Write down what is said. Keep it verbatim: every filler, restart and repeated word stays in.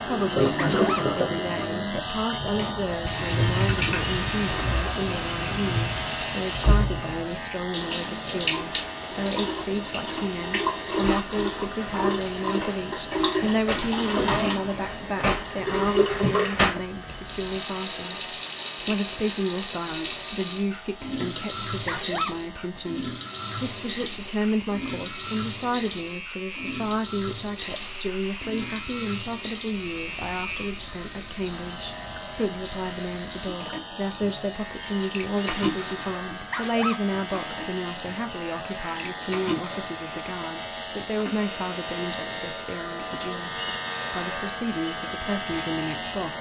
Probably since we talked every day. Past unobserved when the mind is not in tune with similar ideas, or excited by any strong inward experience. There are eight states but two men, and therefore quickly paralleling the minds of each, and they repeatedly one to another back to back, their arms, hands, and legs securely fastened. By the space in your style, the Jew fixed and kept possession of my attention. This visit determined my course, and decided me as to the society which I kept during the three happy and profitable years I afterwards spent at Cambridge. "Good," replied the man at the door. "Now search their pockets and give me all the papers you find." The ladies in our box were now so happily occupied with some young officers of the Guards, that there was no farther danger of their staring at the jewels. By the proceedings of the persons in the next box